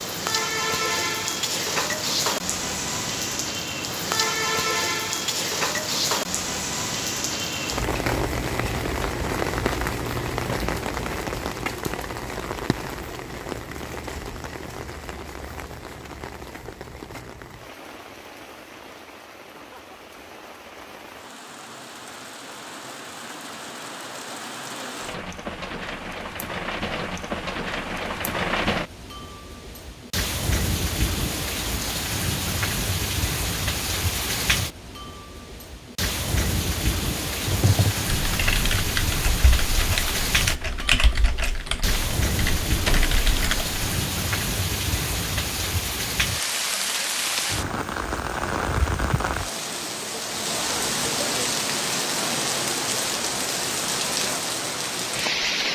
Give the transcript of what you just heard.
(no speech)